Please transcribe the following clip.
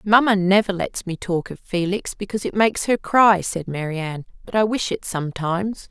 "Mama never lets me talk of Felix because it makes her cry," said Marianne, "but I wish it sometimes."